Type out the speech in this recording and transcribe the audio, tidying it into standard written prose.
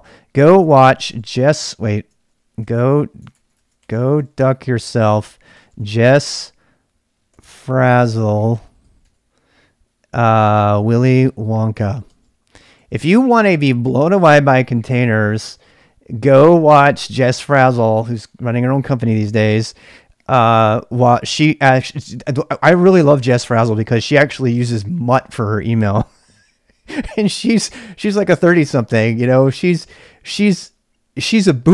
Go watch Jess. Wait. Go duck yourself. Jess Frazzle. Willy Wonka. If you want to be blown away by containers, go watch Jess Frazzle, who's running her own company these days. I really love Jess Frazzle because she actually uses Mutt for her email. And she's like a 30-something, you know, she's a